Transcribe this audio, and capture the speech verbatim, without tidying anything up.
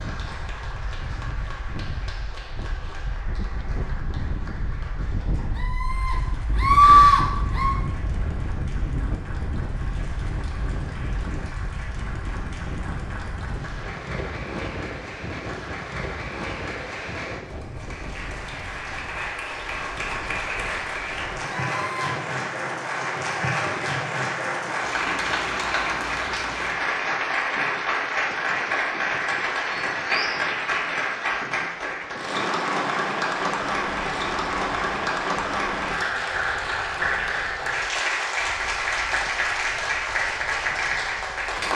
(no speech)